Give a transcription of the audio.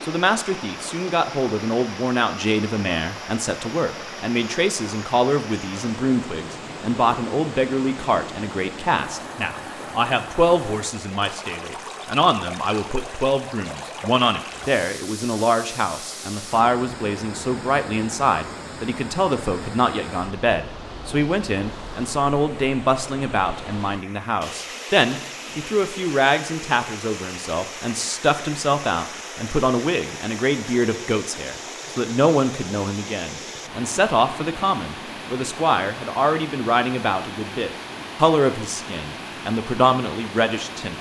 So the master thief soon got hold of an old worn-out jade of a mare and set to work, and made traces and collar of withies and broom twigs, and bought an old beggarly cart and a great cask. Now, I have 12 horses in my stable, and on them I will put 12 grooms, one on each. There it was in a large house, and the fire was blazing so brightly inside that he could tell the folk had not yet gone to bed. So he went in and saw an old dame bustling about and minding the house. Then he threw a few rags and tatters over himself, and stuffed himself out, and put on a wig and a great beard of goat's hair, so that no one could know him again, and set off for the common, where the squire had already been riding about a good bit. The color of his skin, and the predominantly reddish tint